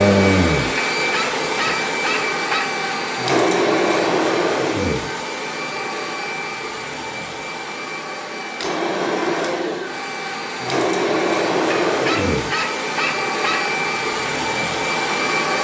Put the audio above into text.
(no speech)